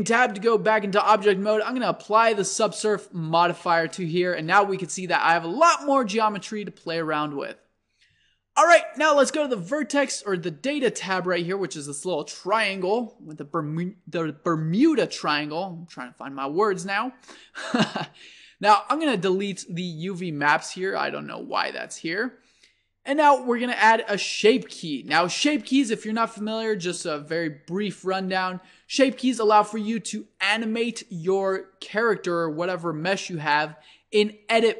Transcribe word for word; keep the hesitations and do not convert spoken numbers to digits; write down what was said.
Tab to go back into object mode. I'm going to apply the subsurf modifier to here, and now we can see that I have a lot more geometry to play around with. Alright, now let's go to the vertex or the data tab right here, which is this little triangle with the, Bermu the Bermuda Triangle. I'm trying to find my words now. Now, I'm going to delete the U V maps here. I don't know why that's here. And now we're going to add a shape key. Now, shape keys, if you're not familiar, just a very brief rundown. Shape keys allow for you to animate your character or whatever mesh you have in edit